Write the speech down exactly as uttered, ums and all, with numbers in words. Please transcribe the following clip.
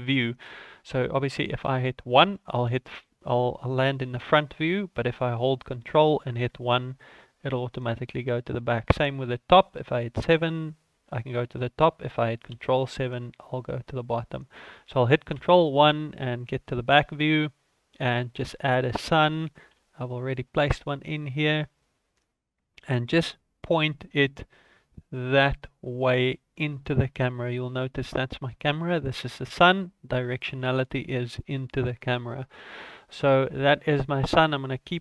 view. So obviously if I hit one, I'll hit I'll land in the front view, but if I hold control and hit one, it'll automatically go to the back. Same with the top. If I hit seven, I can go to the top. If I hit control seven, I'll go to the bottom. So I'll hit control one and get to the back view and just add a sun. I've already placed one in here, and just point it that way into the camera. You'll notice that's my camera. This is the sun. Directionality is into the camera. So that is my sun. I'm going to keep